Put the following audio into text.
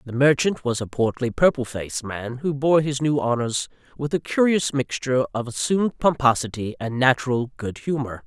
The merchant was a portly, purple-faced man who bore his new honors with a curious mixture of assumed pomposity and natural good humor.